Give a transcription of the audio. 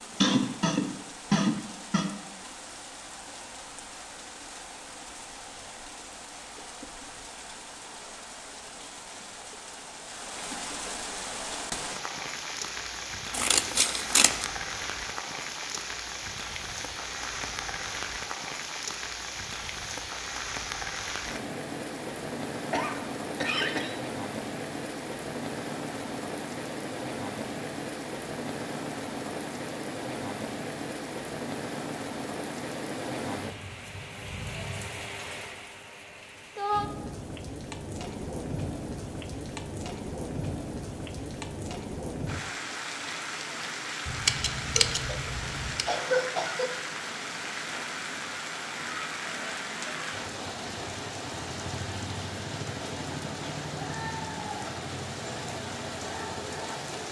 (no speech)